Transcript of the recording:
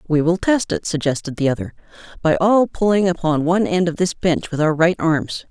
"We will test it," suggested the other, "by all pulling upon one end of this bench with our right arms.